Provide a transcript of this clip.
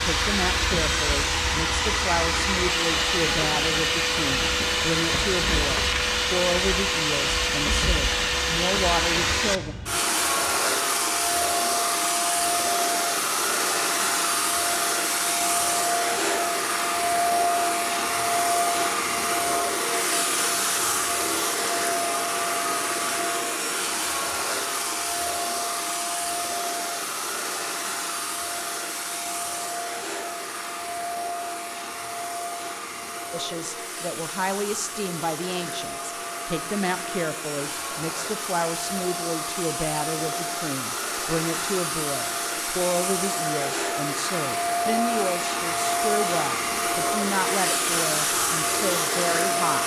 Take them out carefully. Mix the flour smoothly to a batter with the cream. Bring it to a boil. Pour over the eels and serve. More water would kill them. Dishes that were highly esteemed by the ancients. Take them out carefully, mix the flour smoothly to a batter with the cream, bring it to a boil, pour over the eels, and serve. Then the oysters, stir well, but do not let it boil until very hot.